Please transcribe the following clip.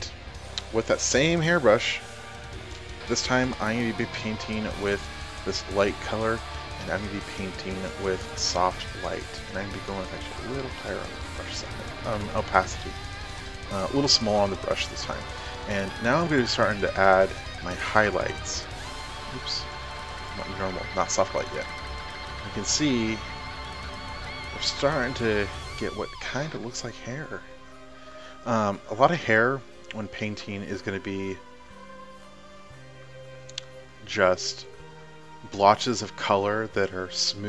with that same hairbrush, this time I'm going to be painting with this light color, and I'm going to be painting with soft light. And I'm going to be going with actually a little higher on the brush side, opacity. A little small on the brush this time. And now I'm going to be starting to add my highlights. Oops, not normal, not soft light yet. You can see we're starting to get what kind of looks like hair. A lot of hair when painting is going to be just blotches of color that are smooth